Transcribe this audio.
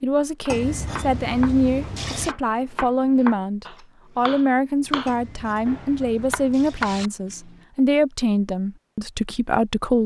It was a case, said the engineer, of supply following demand. All Americans required time and labor-saving appliances, and they obtained them to keep out the cold.